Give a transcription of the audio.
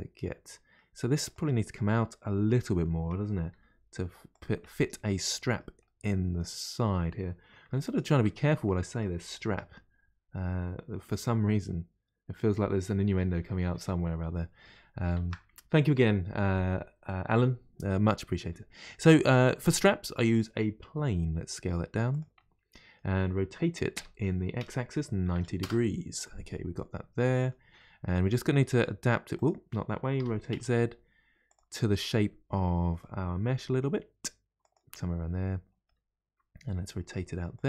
Git. So this probably needs to come out a little bit more, doesn't it, to fit a strap in the side here. I'm sort of trying to be careful when I say this strap. For some reason, it feels like there's an innuendo coming out somewhere around there. Thank you again, Alan. Much appreciated. So for straps, I use a plane. Let's scale that down and rotate it in the x-axis 90 degrees. Okay, we got that there. And we're just going to need to adapt it, whoop, not that way, rotate Z to the shape of our mesh a little bit, somewhere around there. And let's rotate it out there.